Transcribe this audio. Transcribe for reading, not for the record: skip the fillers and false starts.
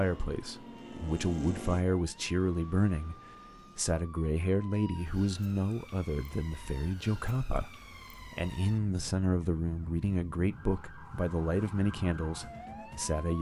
fireplace, in which a wood fire was cheerily burning, sat a gray-haired lady who was no other than the fairy Jocapa, and in the center of the room, reading a great book by the light of many candles, sat a